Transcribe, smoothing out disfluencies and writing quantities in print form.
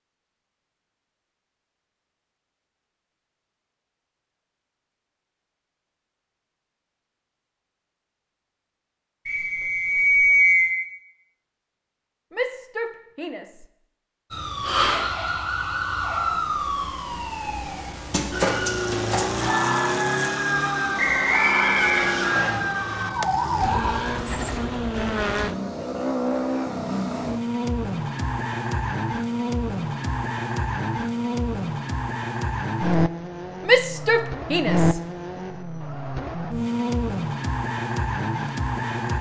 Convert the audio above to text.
Mr. Penis. Mr. Penis.